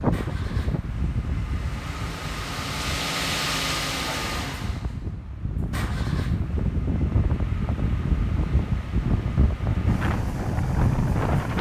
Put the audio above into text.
(no speech)